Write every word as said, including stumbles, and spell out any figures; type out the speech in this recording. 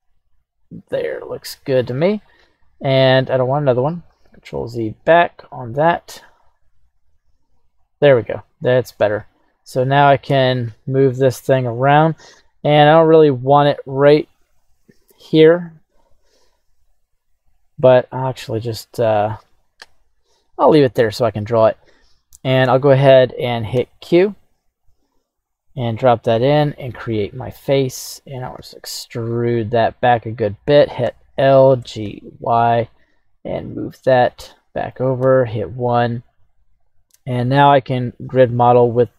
There, looks good to me. And I don't want another one. Control Z back on that. There we go. That's better. So now I can move this thing around, and I don't really want it right here, but I'll actually just uh, I'll leave it there so I can draw it. And I'll go ahead and hit Q and drop that in and create my face, and I'll just extrude that back a good bit. Hit L, G, Y, and move that back over. Hit one. And now I can grid model with